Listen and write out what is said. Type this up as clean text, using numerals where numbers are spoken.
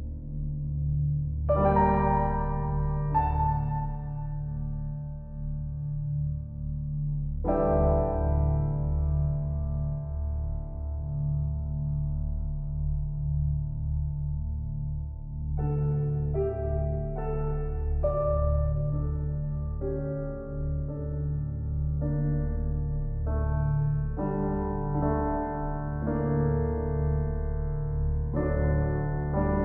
(no speech)